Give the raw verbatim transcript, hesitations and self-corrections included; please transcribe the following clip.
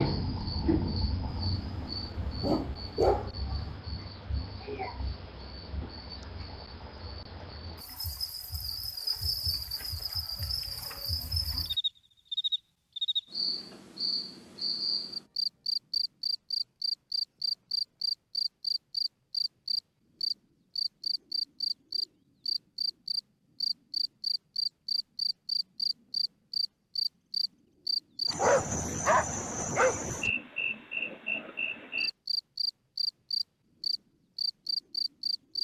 (no speech)